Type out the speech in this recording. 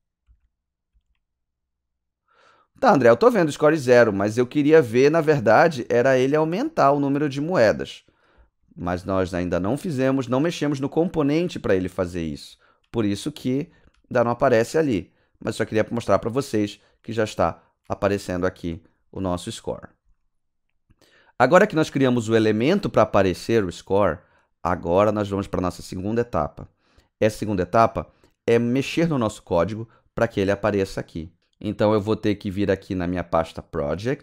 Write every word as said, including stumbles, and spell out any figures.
Tá, André, eu tô vendo o score zero, mas eu queria ver, na verdade, era ele aumentar o número de moedas. Mas nós ainda não fizemos, não mexemos no componente para ele fazer isso. Por isso que ainda não aparece ali. Mas só queria mostrar para vocês que já está aparecendo aqui o nosso score. Agora que nós criamos o elemento para aparecer o score, agora nós vamos para a nossa segunda etapa. Essa segunda etapa é mexer no nosso código para que ele apareça aqui. Então, eu vou ter que vir aqui na minha pasta Project,